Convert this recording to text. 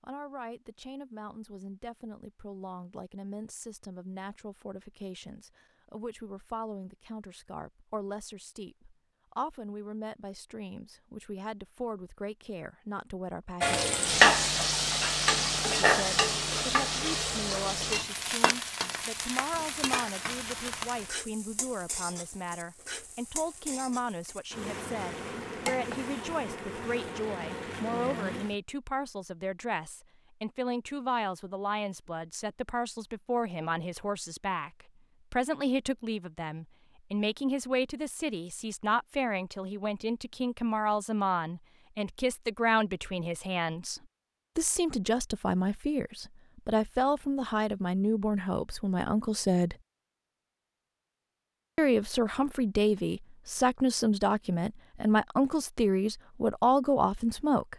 On our right, the chain of mountains was indefinitely prolonged like an immense system of natural fortifications, of which we were following the counterscarp, or lesser steep. Often we were met by streams, which we had to ford with great care, not to wet our packages. He said, "It hath reached me, O auspicious king, that Kamar al-Zaman agreed with his wife, Queen Budur, upon this matter, and told King Armanus what she had said, whereat he rejoiced with great joy. Moreover, he made 2 parcels of their dress, and filling 2 vials with the lion's blood, set the parcels before him on his horse's back. Presently he took leave of them, and making his way to the city, ceased not faring till he went into King Kamar al-Zaman, and kissed the ground between his hands." This seemed to justify my fears, but I fell from the height of my newborn hopes when my uncle said, "The theory of Sir Humphrey Davy, Saknussemm's document, and my uncle's theories would all go off in smoke.